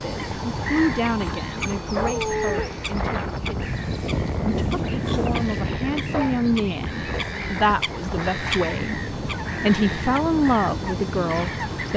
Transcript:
He flew down again in a great hurry into a pit, and took the form of a handsome young man. That was the best way, and he fell in love with the girl